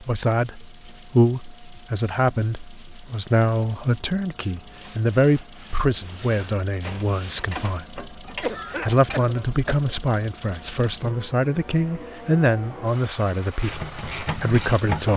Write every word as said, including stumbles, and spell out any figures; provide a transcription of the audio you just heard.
Mossad, who, as it happened, was now a turnkey in the very prison where Darnay was confined, had left London to become a spy in France, first on the side of the king and then on the side of the people, had recovered its own